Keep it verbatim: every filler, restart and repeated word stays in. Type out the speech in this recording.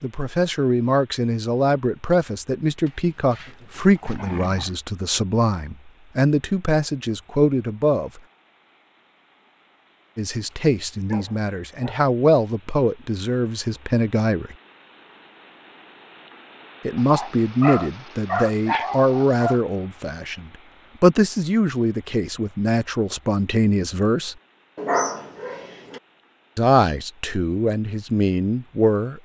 The professor remarks in his elaborate preface that Mister Peacock frequently rises to the sublime, and the two passages quoted above is his taste in these matters, and how well the poet deserves his panegyric. It must be admitted that they are rather old-fashioned, but this is usually the case with natural, spontaneous verse. His eyes, too, and his mien were,